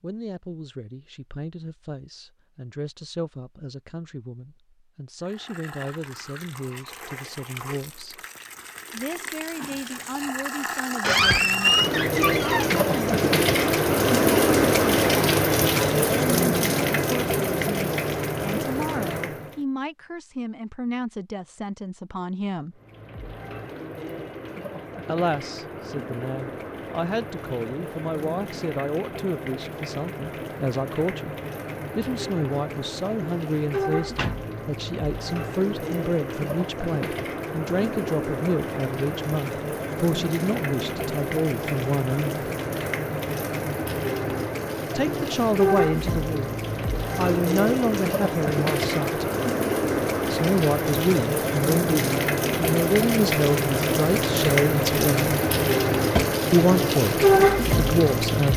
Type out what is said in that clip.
When the apple was ready, she painted her face and dressed herself up as a countrywoman, and so she went over the 7 hills to the 7 dwarfs. This very day the unworthy son of the and tomorrow he might curse him and pronounce a death sentence upon him. Alas, said the man, I had to call you, for my wife said I ought to have wished for something, as I caught you. Little Snow White was so hungry and thirsty that she ate some fruit and bread from each plate, and drank a drop of milk out of each mug, for she did not wish to take all from one only. Take the child away into the wood. I will no longer have her in my sight. Snow White was willing and went with her, and their wedding was held with great show and splendour. You won't talk, the dwarfs are